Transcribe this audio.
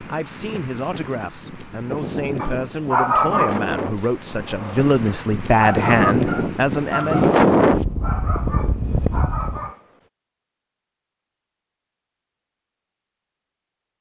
I've seen his autographs, and no sane person would employ a man who wrote such a villainously bad hand as an amanuensis.